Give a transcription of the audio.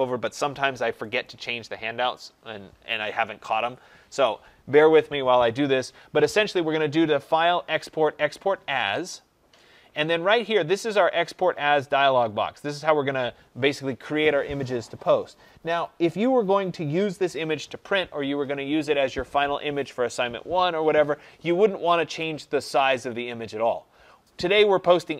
over, but sometimes I forget to change the handouts and I haven't caught them. So bear with me while I do this. But essentially we're going to do the file, export, export as. And then right here, this is our export as dialog box. This is how we're going to basically create our images to post. Now, if you were going to use this image to print, or you were going to use it as your final image for assignment 1 or whatever, you wouldn't want to change the size of the image at all. Today we're posting